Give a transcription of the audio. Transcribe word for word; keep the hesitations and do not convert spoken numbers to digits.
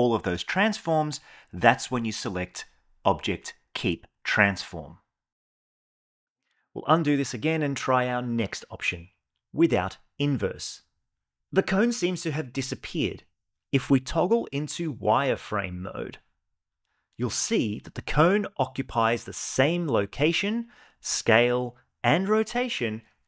all of those transforms, that's when you select Object Keep Transform. We'll undo this again and try our next option, without inverse. The cone seems to have disappeared. If we toggle into wireframe mode, you'll see that the cone occupies the same location, scale, and rotation